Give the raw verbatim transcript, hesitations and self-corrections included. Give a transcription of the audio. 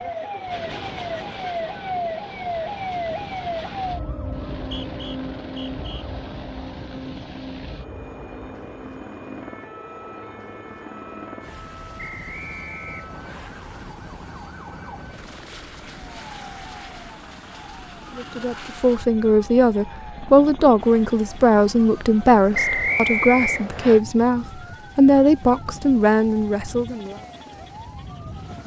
He lifted up the forefinger of the other, while the dog wrinkled his brows and looked embarrassed. A plot of grass at the cave's mouth, and there they boxed and ran and wrestled and laughed.